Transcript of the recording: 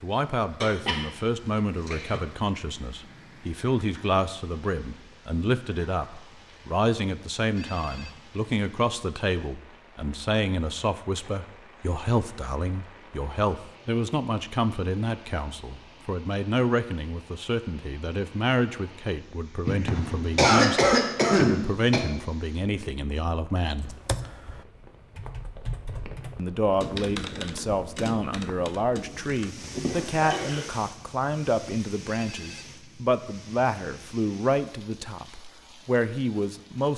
To wipe out both in the first moment of recovered consciousness, he filled his glass to the brim and lifted it up, rising at the same time, looking across the table and saying in a soft whisper, "Your health, darling, your health." There was not much comfort in that counsel, for it made no reckoning with the certainty that if marriage with Kate would prevent him from being Doomsday, it would prevent him from being anything in the Isle of Man. When the dog laid themselves down under a large tree, the cat and the cock climbed up into the branches, but the latter flew right to the top, where he was most